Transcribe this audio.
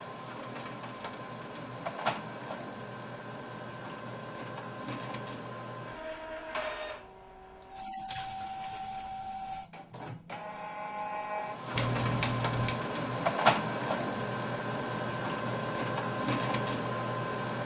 (no speech)